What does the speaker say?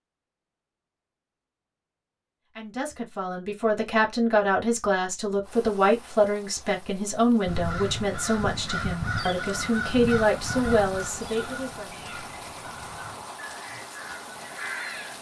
And dusk had fallen before the captain got out his glass to look for the white fluttering speck in his own window, which meant so much to him, Spartacus, whom Katy liked so well as sedate little friend.